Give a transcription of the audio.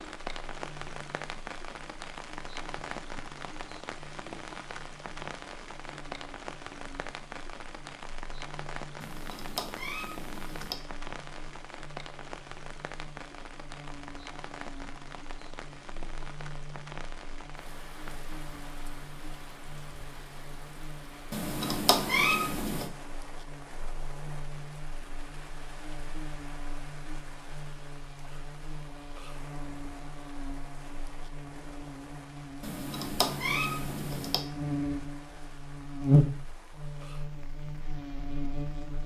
(no speech)